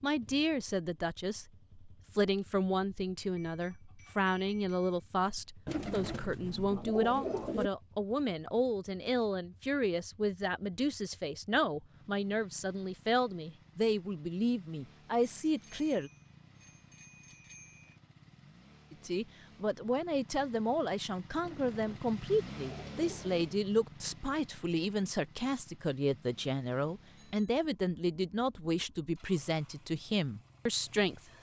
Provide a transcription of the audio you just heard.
"My dear," said the Duchess, flitting from one thing to another, frowning and a little fussed, "those curtains won't do at all. But a woman old and ill and furious, with that Medusa's face no! My nerves suddenly failed me." "They will believe me. I see it clearly. But when I tell them all, I shall conquer them completely." This lady looked spitefully, even sarcastically, at the General, and evidently did not wish to be presented to him. "Your strength,"